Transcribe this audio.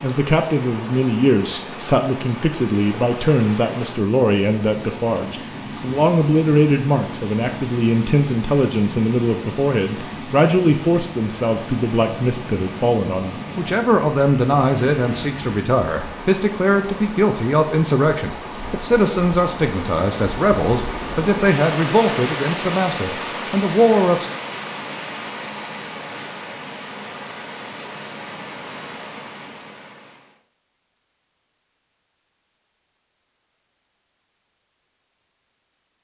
As the captive of many years, sat looking fixedly by turns at Mr. Lorry and at Defarge, some long obliterated marks of an actively intent intelligence in the middle of the forehead gradually forced themselves through the black mist that had fallen on him. Whichever of them denies it and seeks to retire is declared to be guilty of insurrection. Its citizens are stigmatized as rebels, as if they had revolted against the master, and the war of